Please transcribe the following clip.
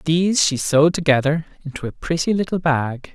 These she sewed together into a pretty little bag.